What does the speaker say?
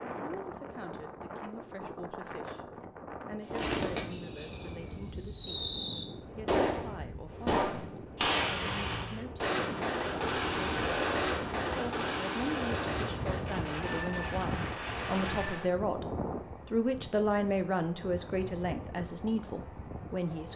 Some it is accounted the king of freshwater fish, and is everywhere in rivers relating to the sea, yet near by or far behind, as it meets of no territory of fault or virtue. Because that many use to fish for salmon with a ring of wire on the top of their rod, through which the line may run to as great a length as is needful, when he is